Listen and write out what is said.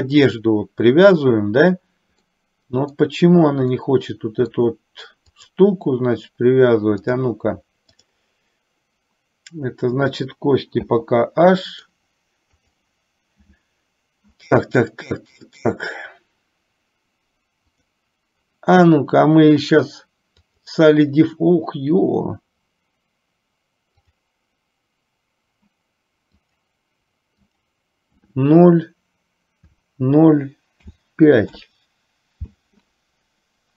одежду привязываем, да? Но вот почему она не хочет вот эту вот штуку, значит, привязывать? А ну-ка. Это значит кости пока H. Так. А ну-ка, мы сейчас солидив. Ух, ё. Ноль 0,5.